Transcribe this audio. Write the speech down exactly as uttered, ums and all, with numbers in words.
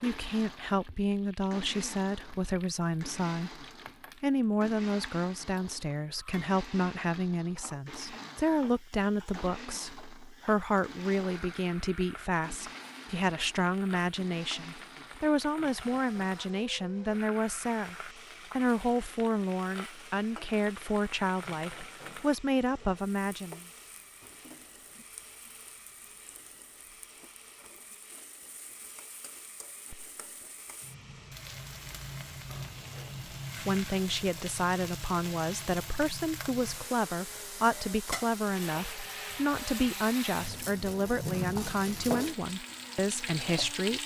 You can't help being the doll, she said, with a resigned sigh, any more than those girls downstairs can help not having any sense. Sarah looked down at the books. Her heart really began to beat fast. She had a strong imagination. There was almost more imagination than there was Sarah, and her whole forlorn, uncared-for child life was made up of imagining. One thing she had decided upon was that a person who was clever ought to be clever enough not to be unjust or deliberately unkind to anyone. In history